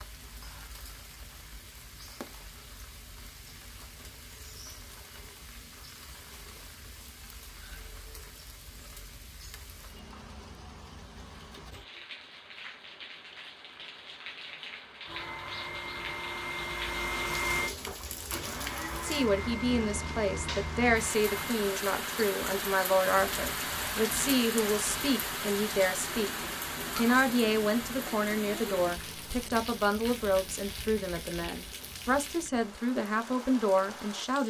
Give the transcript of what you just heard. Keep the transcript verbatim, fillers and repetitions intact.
Would he be in this place, that dare say the Queen is not true unto my Lord Arthur? Let's see who will speak when he dare speak. Thénardier went to the corner near the door, picked up a bundle of ropes, and threw them at the men, thrust his head through the half-open door, and shouted